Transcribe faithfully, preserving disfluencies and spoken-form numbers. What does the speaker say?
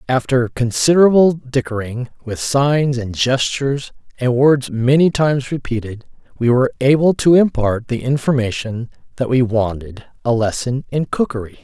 After considerable dickering with signs and gestures and words many times repeated, we were able to impart the information that we wanted, a lesson in cookery.